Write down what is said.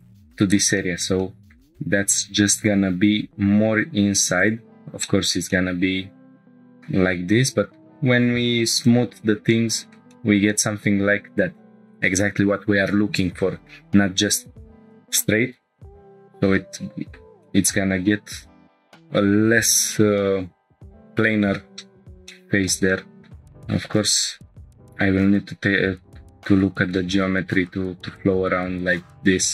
to this area. So that's just gonna be more inside. Of course it's gonna be like this, but when we smooth the things we get something like that, exactly what we are looking for, not just straight. So it's gonna get a less planar face there. Of course I will need to look at the geometry to flow around like this.